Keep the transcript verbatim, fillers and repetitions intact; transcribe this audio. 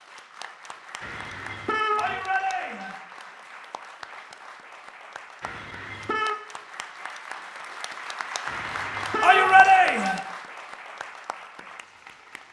Are you ready? Are you ready?